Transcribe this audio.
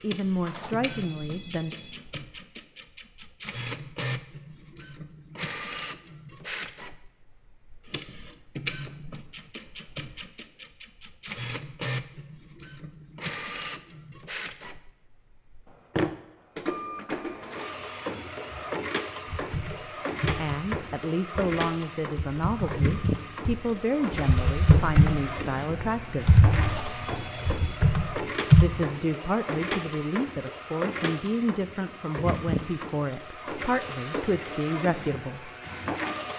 Even more strikingly than and, at least so long as it is a novelty, people very generally find the new style attractive. This is due partly to the relief it affords in being different from what went before it, partly to its being reputable.